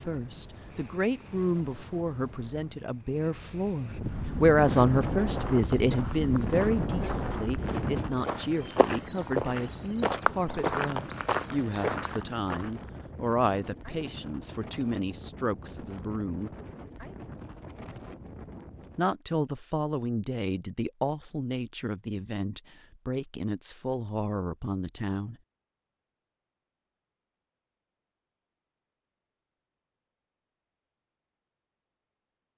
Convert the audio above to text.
First, the great room before her presented a bare floor, whereas on her first visit it had been very decently, if not cheerfully, covered by a huge carpet rug. "You haven't the time, or I the patience, for too many strokes of the broom." Not till the following day did the awful nature of the event break in its full horror upon the town.